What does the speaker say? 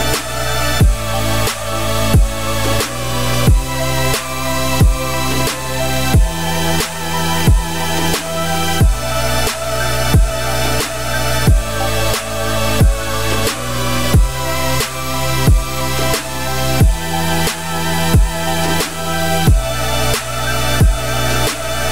(no speech)